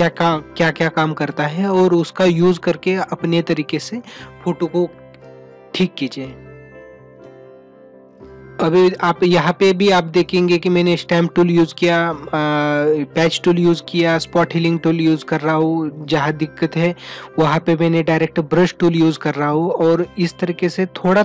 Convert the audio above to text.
क्या क्या काम करता है और उसका यूज करके अपने तरीके से फोटो को ठीक कीजिए। अभी आप यहाँ पे भी आप देखेंगे कि मैंने स्टैम्प टूल यूज किया, पैच टूल यूज किया, स्पॉट हीलिंग टूल यूज कर रहा हूँ। जहाँ दिक्कत है वहाँ पे मैंने डायरेक्ट ब्रश टूल यूज कर रहा हूँ और इस तरीके से थोड़ा